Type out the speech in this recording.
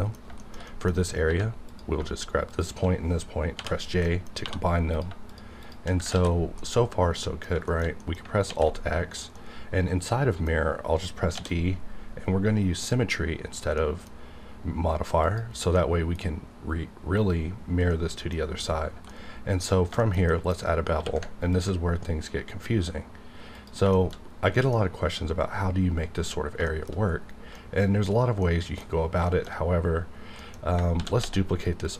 For this area, we'll just grab this point and this point, press J to combine them. And so far so good, right? We can press Alt X, and inside of mirror, I'll just press D, and we're going to use symmetry instead of modifier, so that way we can really mirror this to the other side. And so from here, let's add a bevel, and this is where things get confusing. So I get a lot of questions about how do you make this sort of area work, and there's a lot of ways you can go about it. However, let's duplicate this